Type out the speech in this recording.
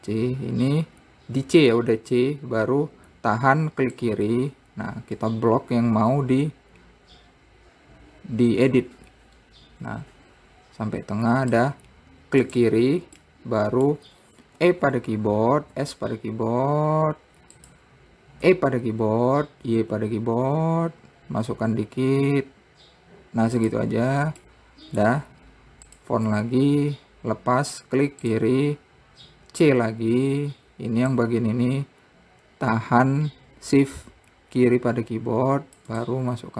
C ini di C ya, udah C, baru tahan, klik kiri. Nah, kita blok yang mau diedit. Nah, sampai tengah ada, klik kiri, baru E pada keyboard, S pada keyboard, E pada keyboard, Y pada keyboard, masukkan dikit. Nah, segitu aja. Dah. Font lagi, lepas, klik kiri, C lagi. Ini yang bagian ini, tahan, shift kiri pada keyboard, baru masukkan